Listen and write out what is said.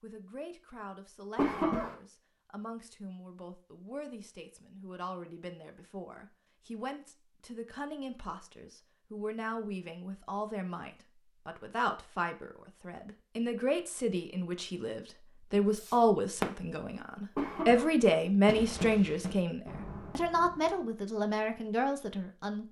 with a great crowd of select followers, amongst whom were both the worthy statesmen who had already been there before, he went to the cunning impostors who were now weaving with all their might, but without fibre or thread. In the great city in which he lived, there was always something going on. Every day many strangers came there. Better not meddle with little American girls that are